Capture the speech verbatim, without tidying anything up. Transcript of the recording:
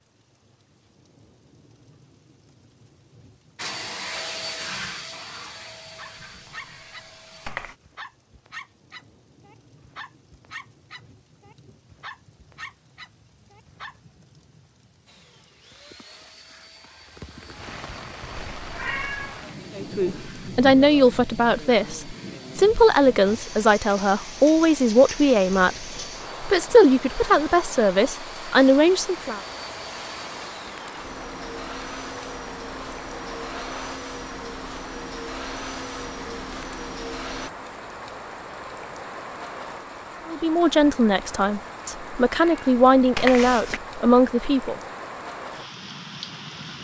And I know you'll fret about this. Simple elegance, as I tell her, always is what we aim at. But still you could put out the best service and arrange some flowers. We'll be more gentle next time, mechanically winding in and out among the people.